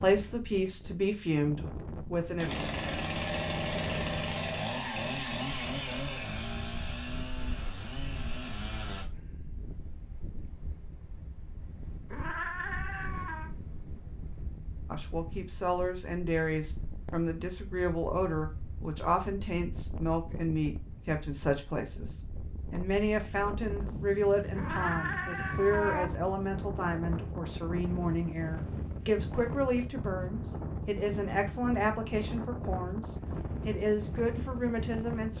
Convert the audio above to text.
Place the piece to be fumed with an will keep cellars and dairies from the disagreeable odor which often taints milk and meat kept in such places. And many a fountain, rivulet, and pond, as clear as elemental diamond or serene morning air. Gives quick relief to burns. It is an excellent application for corns. It is good for rheumatism and